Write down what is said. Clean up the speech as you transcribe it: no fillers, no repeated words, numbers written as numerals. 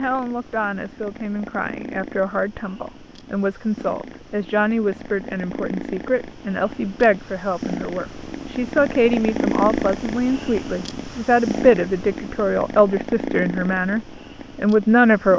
Helen looked on as Phil came in crying after a hard tumble, and was consoled, as Johnny whispered an important secret, and Elsie begged for help in her work. She saw Katy meet them all pleasantly and sweetly, without a bit of the dictatorial elder sister in her manner, and with none of her